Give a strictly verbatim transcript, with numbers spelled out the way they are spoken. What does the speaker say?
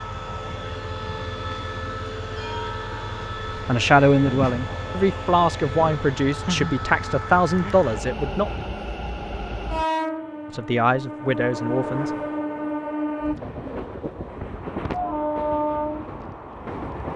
And a shadow in the dwelling. Every flask of wine produced should be taxed a thousand dollars. It would not of the eyes of widows and orphans.